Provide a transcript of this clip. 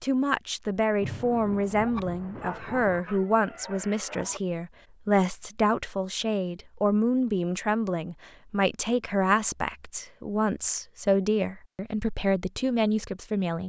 too much the buried form resembling of her who once was mistress here, lest doubtful shade or moonbeam trembling might take her aspect, once so dear. And prepared the 2 manuscripts for mailing,